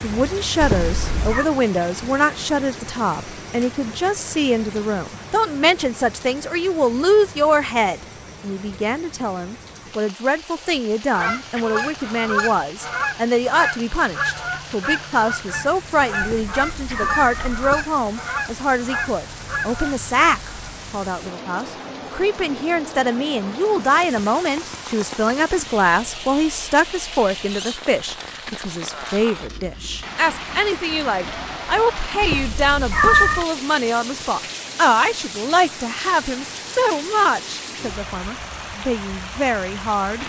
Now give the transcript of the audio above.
The wooden shutters over the windows were not shut at the top, and he could just see into the room. "Don't mention such things, or you will lose your head." And he began to tell him what a dreadful thing he had done, and what a wicked man he was, and that he ought to be punished, till Big Klaus was so frightened that he jumped into the cart and drove home as hard as he could. "Open the sack," called out Little Klaus. "Creep in here instead of me, and you will die in a moment." She was filling up his glass while he stuck his fork into the fish, which was his favorite dish. "Ask anything you like. I will pay you down a bushelful of money on the spot." "Oh, I should like to have him so much," said the farmer, begging very hard.